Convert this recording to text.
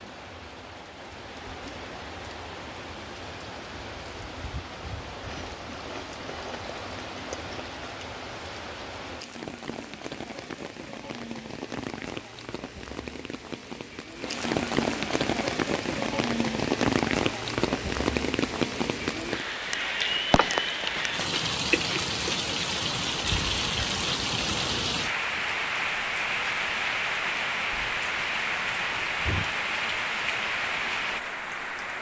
(no speech)